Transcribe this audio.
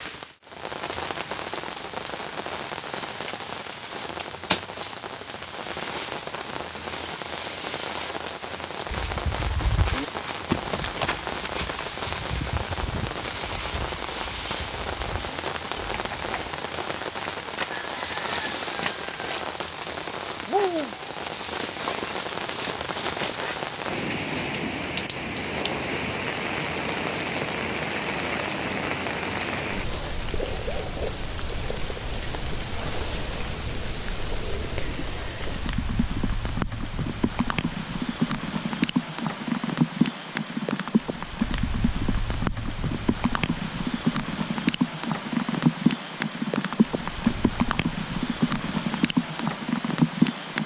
(no speech)